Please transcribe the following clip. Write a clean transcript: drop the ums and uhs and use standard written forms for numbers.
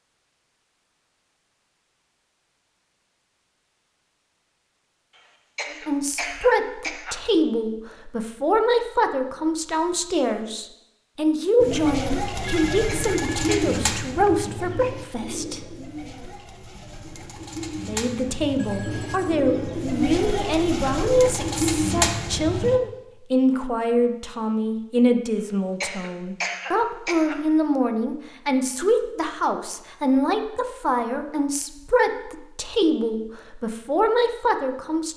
And spread the table before my father comes downstairs. And you, Johnny, can get some potatoes to roast for breakfast. Lay the table. Are there really any brownies except children? Inquired Tommy in a dismal tone. Up early in the morning and sweep the house and light the fire and spread the table before my father comes